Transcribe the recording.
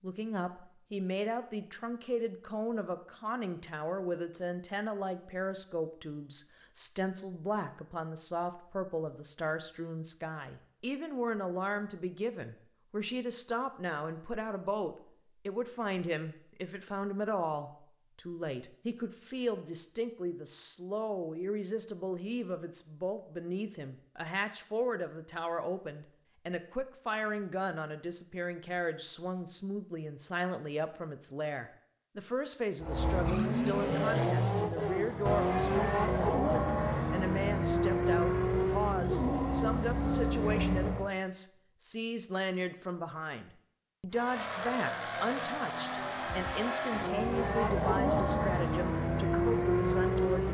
Looking up, he made out the truncated cone of a conning tower with its antenna-like periscope tubes stenciled black upon the soft purple of the star-strewn sky. Even were an alarm to be given, were she to stop now and put out a boat, it would find him, if it found him at all, too late. He could feel distinctly the slow, irresistible heave of its bulk beneath him. A hatch forward of the tower opened, and a quick-firing gun on a disappearing carriage swung smoothly and silently up from its lair. The first phase of the struggle was still in contest when the rear door of the swing opened, and a man stepped out, paused, summed up the situation at a glance, seized Lanyard from behind. He dodged back, untouched, and instantaneously devised a stratagem to cope with this untoward